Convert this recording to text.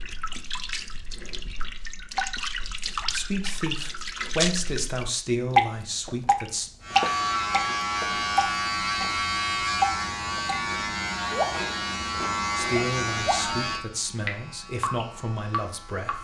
Sweet thief, whence didst thou steal thy sweet that's... Steal thy sweet that smells, if not from my love's breath?